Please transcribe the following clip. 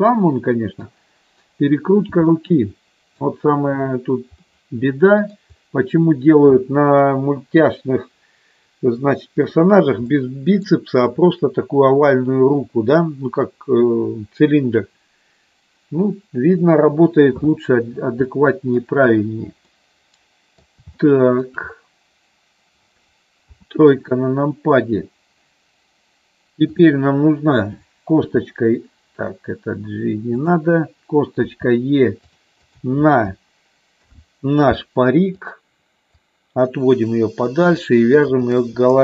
Сам он, конечно, перекрутка руки. Вот самая тут беда, почему делают на мультяшных, значит, персонажах без бицепса, а просто такую овальную руку, да, ну как цилиндр. Ну, видно, работает лучше, адекватнее и правильнее. Так. Тройка на нампаде. Теперь нам нужна косточка. Так, это G не надо. Косточка Е на наш парик. Отводим ее подальше и вяжем ее к голове.